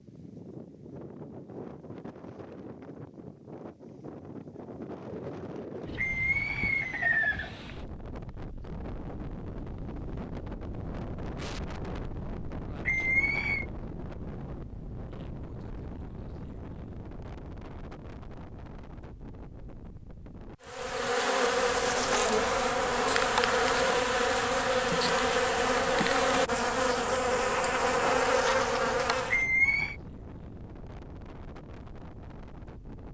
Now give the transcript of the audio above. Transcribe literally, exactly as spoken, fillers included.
(no speech)